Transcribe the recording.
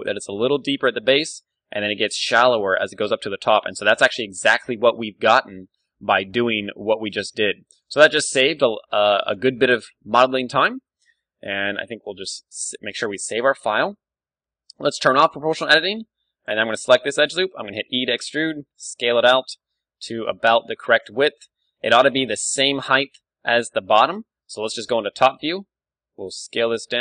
that it's a little deeper at the base, and then it gets shallower as it goes up to the top. And so that's actually exactly what we've gotten by doing what we just did. So that just saved a good bit of modeling time. And I think we'll just make sure we save our file. Let's turn off proportional editing. And I'm going to select this edge loop. I'm going to hit E to extrude, scale it out to about the correct width. It ought to be the same height as the bottom. So let's just go into top view. We'll scale this down.